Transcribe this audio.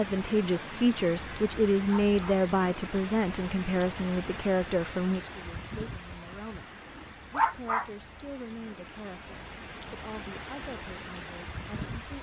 advantageous features which it is made thereby to present in comparison with the character from which it is taken in the romance, this character still remains a character, but all the other personages are completely